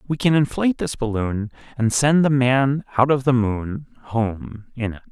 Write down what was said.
we can inflate this balloon and send the man out of the moon home in it.